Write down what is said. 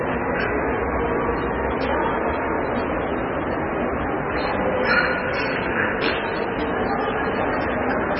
(no speech)